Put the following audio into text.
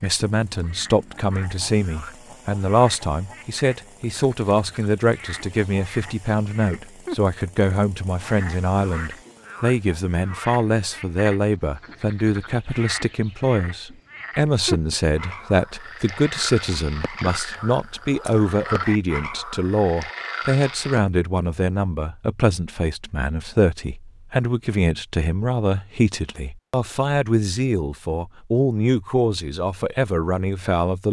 Mr. Manton stopped coming to see me, and the last time, he said he thought of asking the directors to give me a £50 note so I could go home to my friends in Ireland. They give the men far less for their labour than do the capitalistic employers. Emerson said that the good citizen must not be over-obedient to law. They had surrounded one of their number, a pleasant-faced man of 30, and were giving it to him rather heatedly. Are fired with zeal, for all new causes are forever running afoul of the